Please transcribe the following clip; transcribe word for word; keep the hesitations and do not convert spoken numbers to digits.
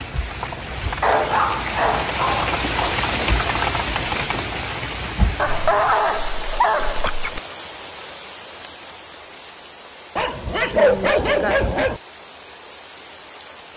Guys.